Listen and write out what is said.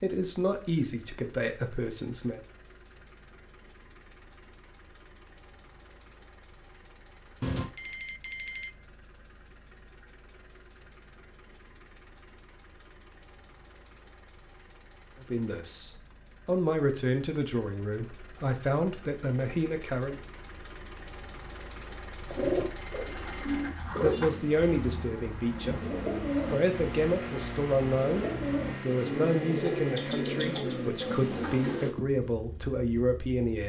It is not easy to convey a person's mood. In this. On my return to the drawing room, I found that the Mahina current. This was the only disturbing feature, for as the gamut was still unknown, there was no music in the country which could be agreeable to a European ear.